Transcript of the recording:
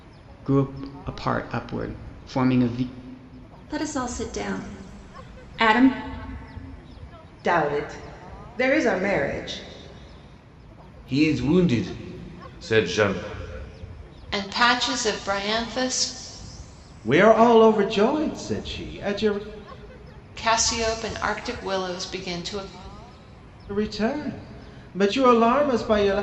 grew apart upward, forming a V. Let us all sit down. Adam? Doubt it. There is our marriage. He is wounded, said Jean. And patches of bryanthus? We are all overjoyed, said she, at your... Cassiope and Arctic willows begin to return. But you alarm us by your...